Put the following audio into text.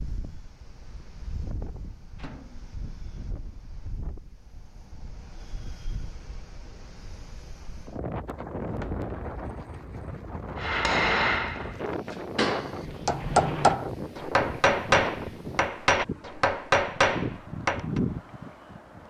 (no speech)